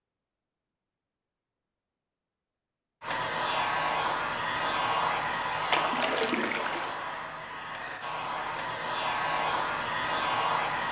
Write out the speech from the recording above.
(no speech)